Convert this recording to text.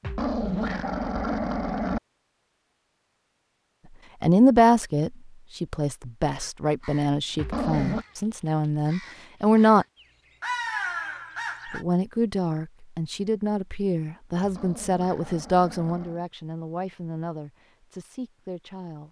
And in the basket, she placed the best ripe bananas she could find, since now and then, and were not. But when it grew dark, and she did not appear, the husband set out with his dogs in one direction and the wife in another to seek their child.